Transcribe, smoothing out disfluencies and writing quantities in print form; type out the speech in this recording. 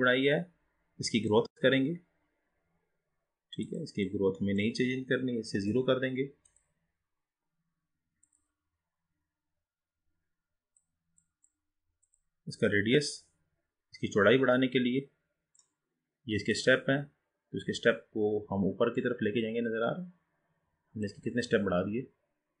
बढ़ाई है, इसकी ग्रोथ करेंगे, ठीक है। इसकी ग्रोथ में नहीं चेंज करनी, इससे 0 कर देंगे। इसका रेडियस, इसकी चौड़ाई बढ़ाने के लिए ये इसके स्टेप हैं, तो इसके स्टेप को हम ऊपर की तरफ लेके जाएंगे। नज़र आ रहा है, हमने इसके कितने स्टेप बढ़ा दिए,